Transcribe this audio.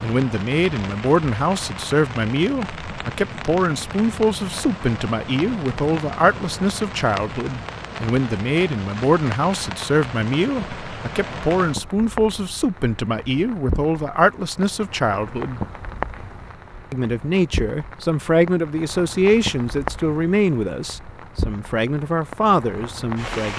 And when the maid in my boarding house had served my meal, I kept pouring spoonfuls of soup into my ear with all the artlessness of childhood. And when the maid in my boarding house had served my meal, I kept pouring spoonfuls of soup into my ear with all the artlessness of childhood. Fragment of nature, some fragment of the associations that still remain with us, some fragment of our fathers, some fragment